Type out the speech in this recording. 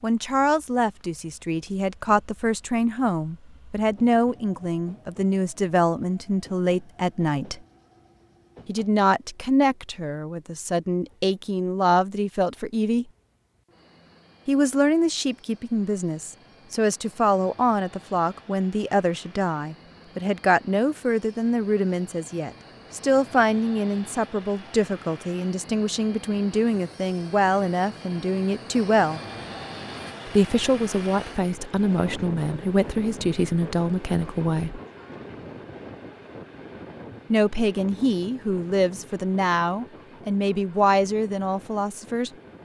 When Charles left Ducie Street, he had caught the first train home, but had no inkling of the newest development until late at night. He did not connect her with the sudden aching love that he felt for Evie. He was learning the sheep-keeping business, so as to follow on at the flock when the other should die, but had got no further than the rudiments as yet, still finding an insuperable difficulty in distinguishing between doing a thing well enough and doing it too well. The official was a white-faced, unemotional man who went through his duties in a dull, mechanical way. No pagan he, who lives for the now, and may be wiser than all philosophers,